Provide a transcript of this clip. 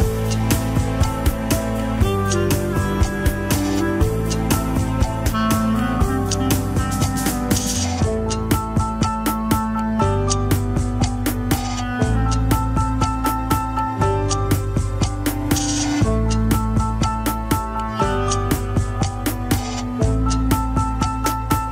(no speech)